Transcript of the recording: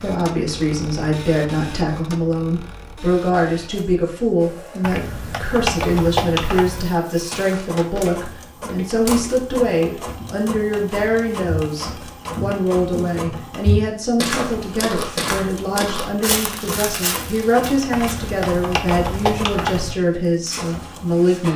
For obvious reasons, I dared not tackle him alone. Brogard is too big a fool, and that cursed Englishman appears to have the strength of a bullock, and so he slipped away under your very nose. One rolled away, and he had some trouble to get it, for it had lodged underneath the dresser. He rubbed his hands together with that usual gesture of his, of malignant